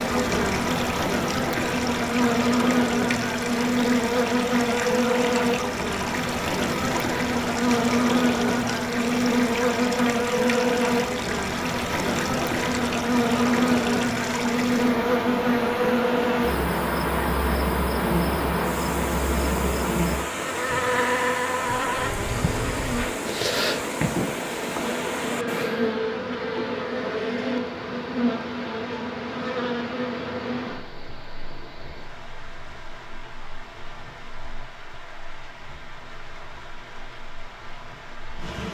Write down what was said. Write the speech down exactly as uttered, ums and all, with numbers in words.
(no speech)